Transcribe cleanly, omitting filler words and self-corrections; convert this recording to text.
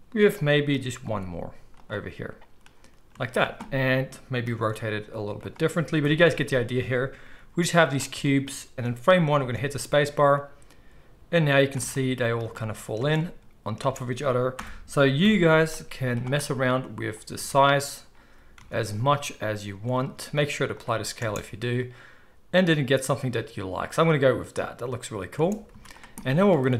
we have maybe just one more over here, like that, and maybe rotate it a little bit differently, but you guys get the idea here. We just have these cubes, and in frame 1, we're going to hit the spacebar, and now you can see they all kind of fall in on top of each other. So you guys can mess around with the size as much as you want. Make sure to apply the scale if you do, and then get something that you like. So I'm going to go with that. That looks really cool. And then what we're going to